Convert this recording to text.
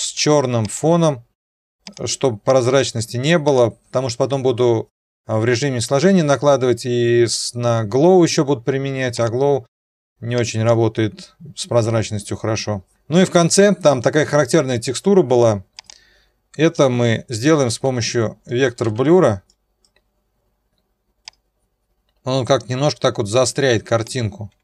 с черным фоном, чтобы прозрачности не было, потому что потом буду в режиме сложения накладывать и на Glow еще буду применять, а Glow не очень работает с прозрачностью хорошо. Ну и в конце там такая характерная текстура была. Это мы сделаем с помощью вектор блюра. Он как немножко так вот заостряет картинку.